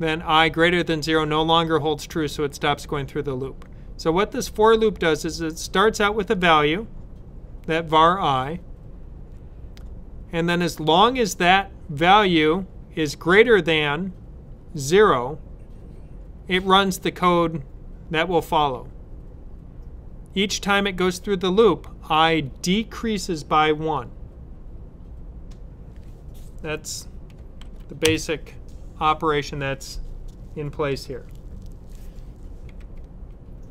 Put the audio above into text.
then I greater than 0 no longer holds true, so it stops going through the loop. So what this for loop does is it starts out with a value, that var I, and then as long as that value is greater than 0, it runs the code that will follow. Each time it goes through the loop, I decreases by 1. That's the basic operation that's in place here.